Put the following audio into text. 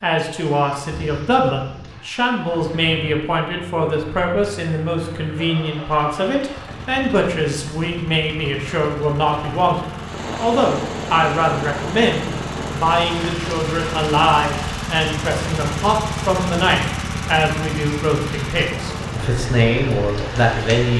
As to our city of Dublin, shambles may be appointed for this purpose in the most convenient parts of it, and butchers we may be assured will not be wanted, although I rather recommend buying the children alive and pressing them hot from the knife, as we do roasting pigs. If its name or that venue